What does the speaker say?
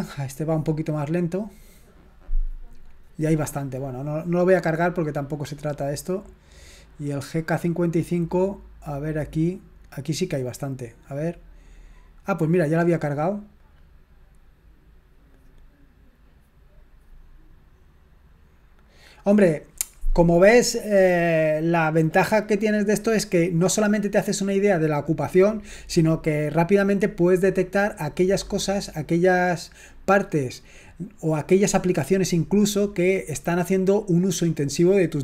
Este va un poquito más lento. Y hay bastante. Bueno, no lo voy a cargar porque tampoco se trata de esto. Y el GK55, a ver aquí. Aquí sí que hay bastante. A ver. Ah, pues mira, ya lo había cargado. Hombre, como ves, la ventaja que tienes de esto es que no solamente te haces una idea de la ocupación, sino que rápidamente puedes detectar aquellas cosas, aquellas partes o aquellas aplicaciones incluso que están haciendo un uso intensivo de tus